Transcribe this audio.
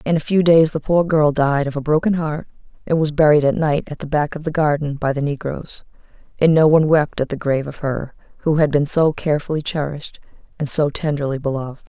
In a few days, the poor girl died of a broken heart and was buried at night at the back of the garden by the Negroes. And no one wept at the grave of her who had been so carefully cherished and so tenderly beloved.